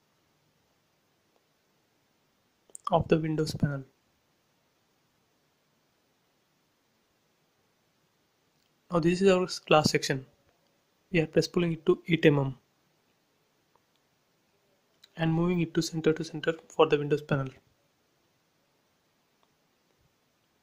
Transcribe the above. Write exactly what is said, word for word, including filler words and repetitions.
of the Windows panel. Now this is our class section. We are press pulling it to eight millimeters and moving it to center to center for the Windows panel.